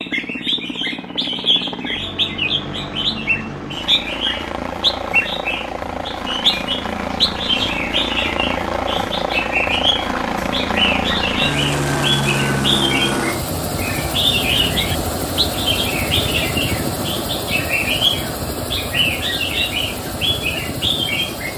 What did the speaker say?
(no speech)